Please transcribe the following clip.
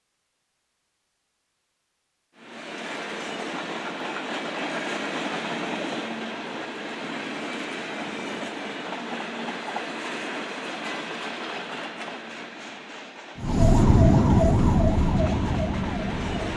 (no speech)